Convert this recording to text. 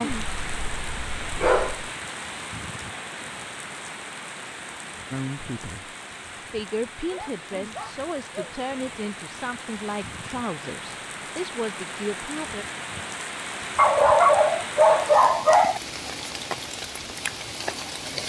Figure pinhead dress so as to turn it into something like trousers. This was the Cleopatra.